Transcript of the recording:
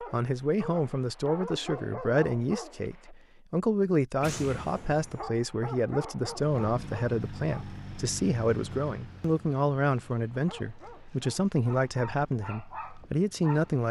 On his way home from the store with the sugar, bread, and yeast cake, Uncle Wiggily thought he would hop past the place where he had lifted the stone off the head of the plant to see how it was growing, looking all around for an adventure, which is something he liked to have happen to him, but he had seen nothing like